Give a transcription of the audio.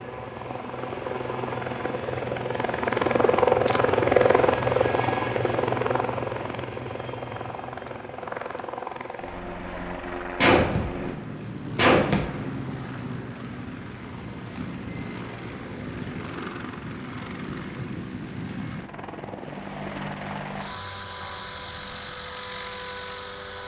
(no speech)